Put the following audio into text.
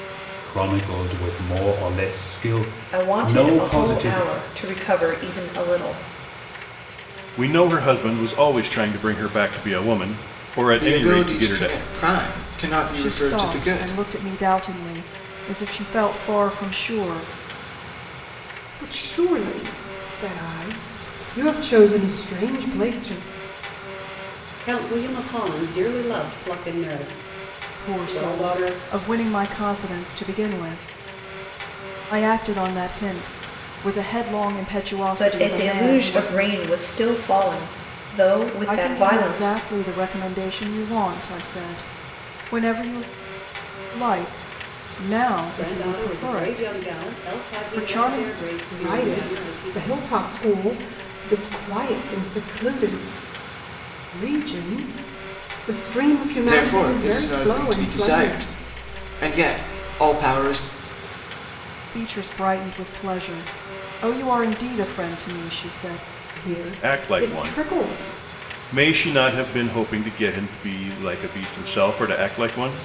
chronicled with more or less skill. I wanted a whole hour to recover even a little. We know her husband was always trying to bring her back to be a woman, or at any rate to get her to crime cannot be referred to the good. She stopped and looked at me doubtingly, as if she felt far from sure. But surely, said I, you have chosen a strange place to... Count William of Holland dearly loved pluck and nerve. Poor soul, of winning my confidence to begin with. I acted on that hint, with a headlong impetuosity. But a deluge of rain was still falling, though with that violence. I can give exactly the recommendation you want, I said. Whenever you like. Now, if you prefer it. Her charming united, the hilltop school, this quiet and secluded region, the stream of humanity is very slow and slender. And yet, all power is... Beatrice brightened with pleasure. Oh, you are indeed a friend to me, she said. Here, act like one. It trickles. May she not have been hoping to get him to be like a beast himself, or to act like one?